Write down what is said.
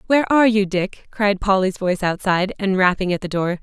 "Where are you, Dick?" cried Polly's voice outside, and rapping at the door.